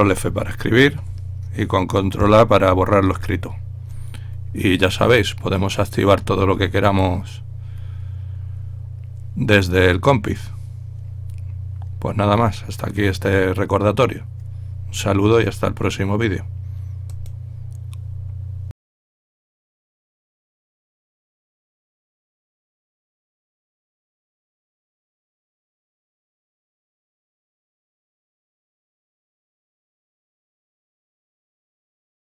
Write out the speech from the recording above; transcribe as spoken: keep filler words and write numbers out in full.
control F para escribir y con control A para borrar lo escrito. Y ya sabéis, podemos activar todo lo que queramos desde el Compiz. Pues nada más, hasta aquí este recordatorio. Un saludo y hasta el próximo vídeo.